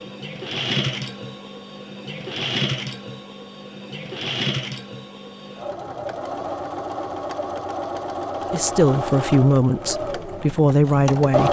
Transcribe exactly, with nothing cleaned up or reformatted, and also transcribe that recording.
Is still for a few moments before they ride away.